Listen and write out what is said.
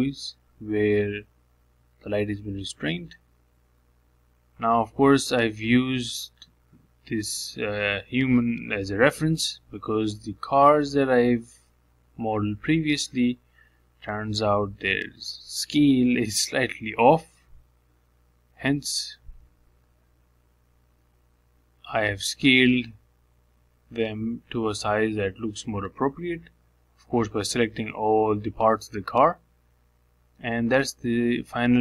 where the light has been restrained. Now of course I've used this human as a reference because the cars that I've modeled previously, turns out their scale is slightly off, hence I have scaled them to a size that looks more appropriate, of course by selecting all the parts of the car, and that's the final